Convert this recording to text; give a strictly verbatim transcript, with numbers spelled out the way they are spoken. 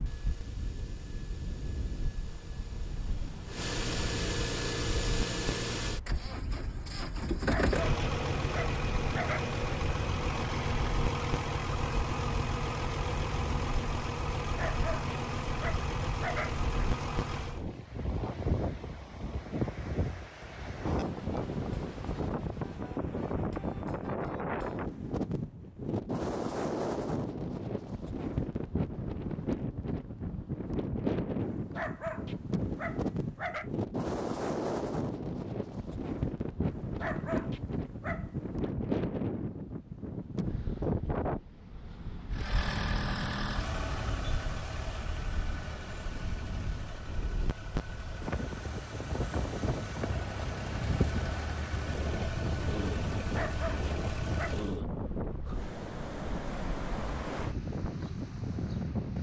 (no speech)